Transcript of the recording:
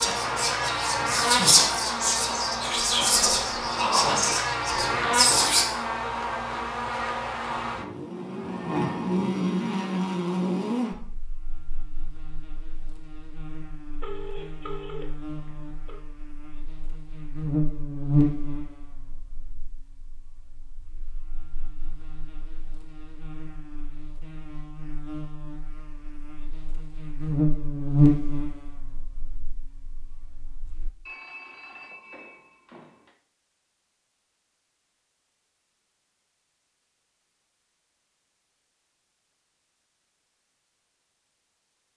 (no speech)